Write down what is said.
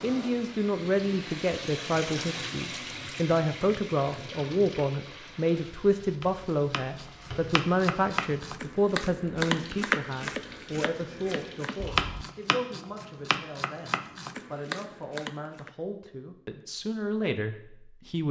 Indians do not readily forget their tribal history, and I have photographed a war bonnet made of twisted buffalo hair that was manufactured before the present owner's people had, or ever saw, the horse. It wasn't much of a tale then, but enough for old man to hold to. But sooner or later, he would